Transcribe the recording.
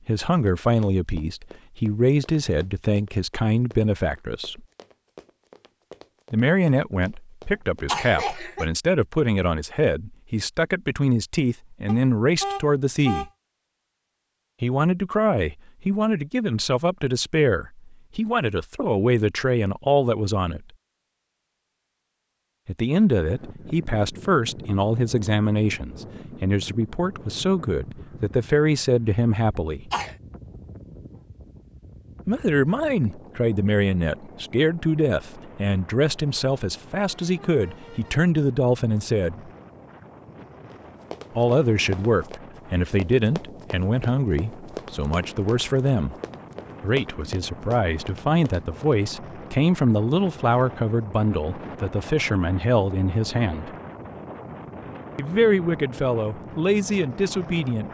His hunger finally appeased, he raised his head to thank his kind benefactress. The marionette went, picked up his cap, but instead of putting it on his head, he stuck it between his teeth and then raced toward the sea. He wanted to cry. He wanted to give himself up to despair. He wanted to throw away the tray and all that was on it. At the end of it, he passed first in all his examinations, and his report was so good that the fairy said to him happily, "Mother mine!" cried the marionette, scared to death, and dressed himself as fast as he could. He turned to the dolphin and said, "All others should work, and if they didn't and went hungry, so much the worse for them." Great was his surprise to find that the voice came from the little flour-covered bundle that the fisherman held in his hand. "A very wicked fellow, lazy and disobedient,"